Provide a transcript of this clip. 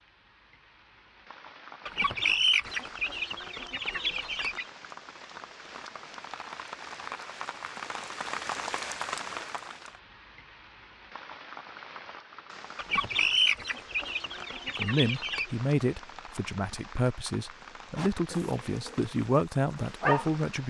In Lim, he made it, for dramatic purposes, a little too obvious that he worked out that awful retribution